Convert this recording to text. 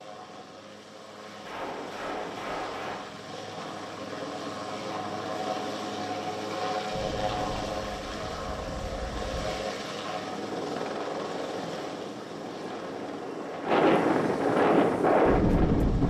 (no speech)